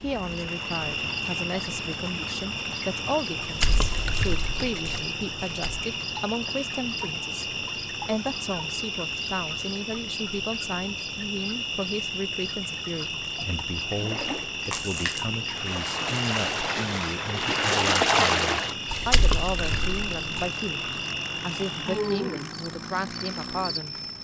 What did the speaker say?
He only required, as a necessary condition, that all differences should previously be adjusted among Christian princes, and that some seaport towns in Italy should be consigned to him for his retreat and security. And behold, it will become a tree springing up in you into everlasting life. I got over to England by Philip, as if the king would grant him a pardon.